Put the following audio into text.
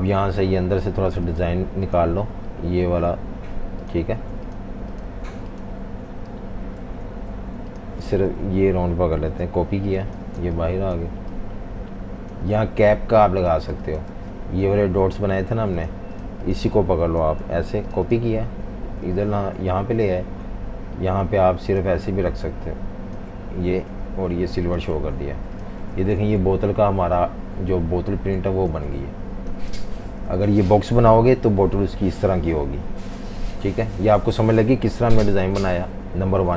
यहाँ से ये अंदर से थोड़ा सा डिज़ाइन निकाल लो, ये वाला, ठीक है। सिर्फ ये राउंड पकड़ लेते हैं, कॉपी किया, ये बाहर आ गया। यहाँ कैप का आप लगा सकते हो, ये वाले डॉट्स बनाए थे ना हमने, इसी को पकड़ लो आप, ऐसे कॉपी किया, इधर ना यहाँ पे ले आए, यहाँ पे आप सिर्फ ऐसे भी रख सकते हो ये, और ये सिल्वर शो कर दिया। ये देखें, ये बोतल का हमारा जो बोतल प्रिंट है वो बन गई है। अगर ये बॉक्स बनाओगे तो बोतल उसकी इस तरह की होगी, ठीक है। ये आपको समझ लगी किस तरह हमने डिज़ाइन बनाया। नंबर 1।